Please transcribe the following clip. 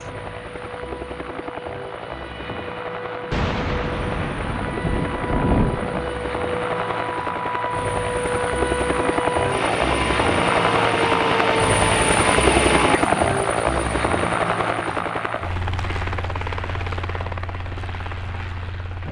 (no speech)